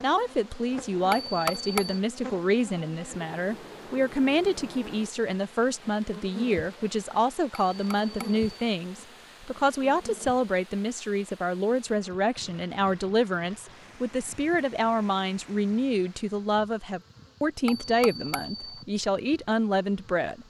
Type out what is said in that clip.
Now if it please you likewise to hear the mystical reason in this matter, we are commanded to keep Easter in the first month of the year, which is also called the month of new things, because we ought to celebrate the mysteries of our Lord's resurrection and our deliverance with the spirit of our minds renewed to the love of heaven. 14th day of the month, ye shall eat unleavened bread.